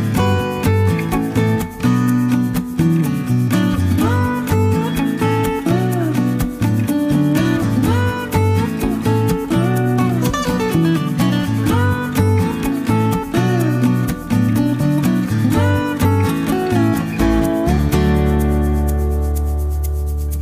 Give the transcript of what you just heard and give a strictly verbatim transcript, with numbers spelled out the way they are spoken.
(no speech)